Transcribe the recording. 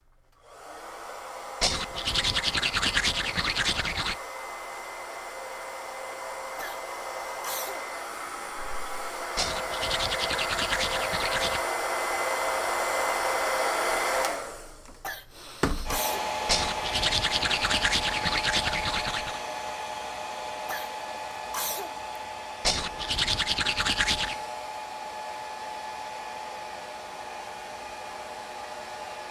(no speech)